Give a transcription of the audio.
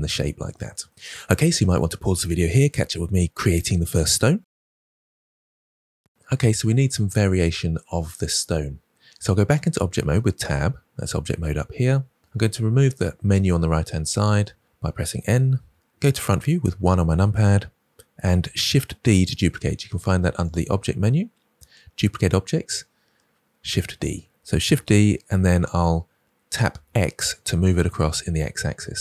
the shape like that. Okay, so you might want to pause the video here, catch up with me creating the first stone. Okay, so we need some variation of this stone. So I'll go back into object mode with tab. That's object mode up here. I'm going to remove the menu on the right hand side by pressing N. Go to front view with 1 on my numpad and Shift D to duplicate. You can find that under the object menu. Duplicate objects, Shift D. So Shift D, and then I'll tap X to move it across in the X axis.